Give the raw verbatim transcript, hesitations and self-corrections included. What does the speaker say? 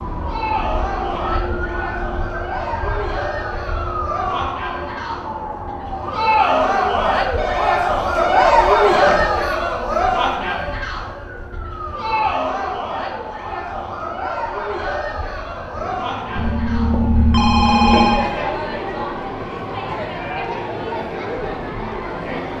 (no speech)